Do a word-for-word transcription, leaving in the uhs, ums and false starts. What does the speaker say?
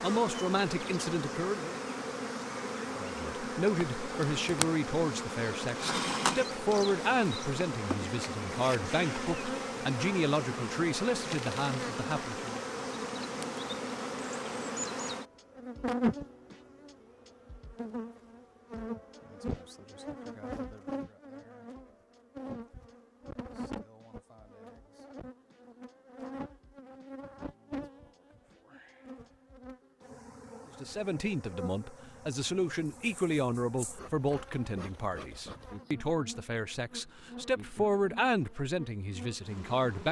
A most romantic incident occurred. Noted for his chivalry towards the fair sex, stepped forward and, presenting his visiting card, bank book, and genealogical tree, solicited the hand of the happy. The seventeenth of the month as a solution equally honourable for both contending parties. He towards the fair sex, stepped forward and, presenting his visiting card,